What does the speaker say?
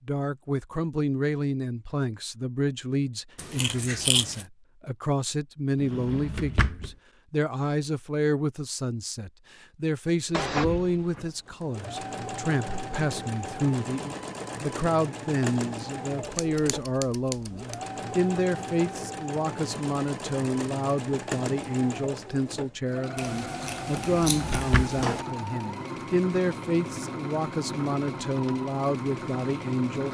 Dark with crumbling railing and planks, the bridge leads into the sunset. Across it, many lonely figures, their eyes aflare with the sunset, their faces glowing with its colors, tramp past me through the crowd thins, the players are alone. In their faith's raucous monotone, loud with gaudy angels, tinsel cherubim, a drum pounds out the hymn. In their faith's raucous monotone, loud with gaudy angels,